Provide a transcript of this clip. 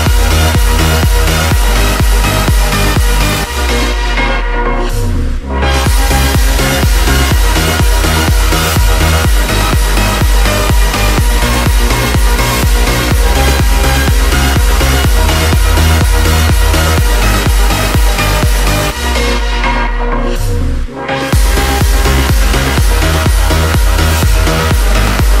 (no speech)